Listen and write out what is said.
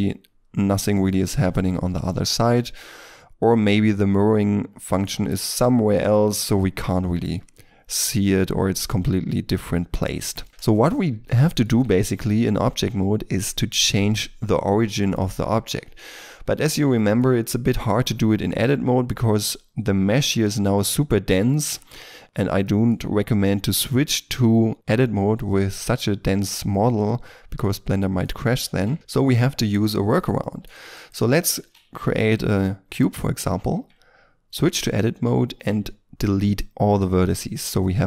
nothing really is happening on the other side. Or maybe the mirroring function is somewhere else, so we can't really see it, or it's completely different placed. So what we have to do basically in object mode is to change the origin of the object. But as you remember, it's a bit hard to do it in edit mode because the mesh here is now super dense, and I don't recommend to switch to edit mode with such a dense model because Blender might crash then. So we have to use a workaround. So let's create a cube, for example, switch to edit mode and delete all the vertices. So we have